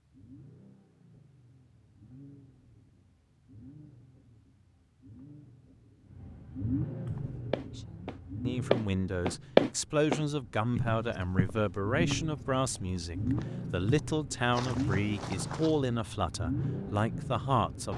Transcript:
From windows, explosions of gunpowder and reverberation of brass music, the little town of Brie is all in a flutter, like the hearts of